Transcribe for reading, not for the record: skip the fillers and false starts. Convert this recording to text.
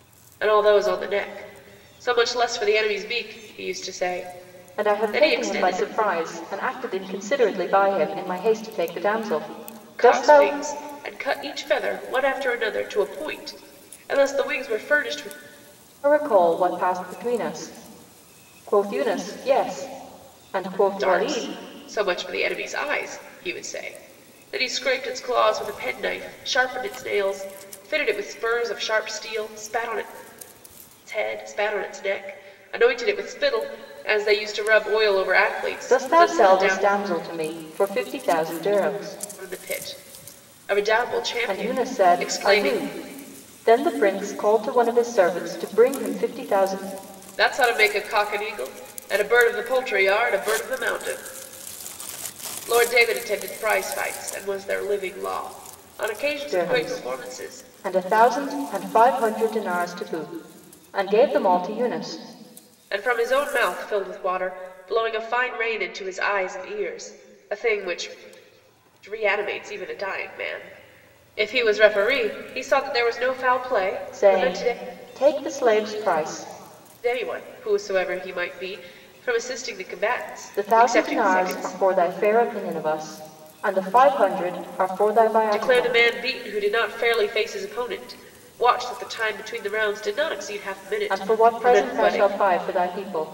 and all those on the neck. So much less for the enemy's beak, he used to say. And I have taken him by surprise, and acted inconsiderately by him in my haste to take the damsel. Dost thou? Wings, and cut each feather, one after another, to a point, unless the wings were furnished with... I recall what passed between us. Quoth Eunice, yes. And quoth Walid, so much for the enemy's eyes, he would say. Then he scraped its claws with a penknife, sharpened its nails, fitted it with spurs of sharp steel, spat on its head, spat on its neck, anointed it with spittle, as they used to rub oil over athletes. Dost thou sell this damsel to me for 50,000 dirhams? From the pit. A redoubtable champion, and Eunice said, exclaiming, I do. Then the prince called to one of his servants to bring him 50,000. That's how to make a cock and eagle, and a bird of the poultry yard, a bird of the mountain. Lord David attended prize fights, and was their living law, on occasions of great performances. And 1,500 dinars to boot, and gave them all to Eunice. And from his own mouth filled with water, blowing a fine rain into his eyes and ears, a thing which reanimates even a dying man. If he was referee, he saw that there was no foul play, saying, take the slave's price. Anyone, whosoever he might be, from assisting the combatants. The 1,000 dinars are for thy fair opinion of us, and the 500 are for thy viaticum. Declared a man beaten who did not fairly face his opponent, watched that the time between the rounds did not exceed half a minute. And for what present thou shalt buy for thy people?